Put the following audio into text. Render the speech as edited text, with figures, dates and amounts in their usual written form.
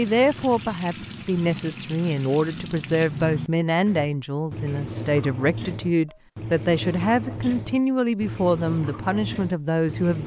therefore perhaps be necessary, in order to preserve both men and angels in a state of rectitude, that they should have continually before them the punishment of those who have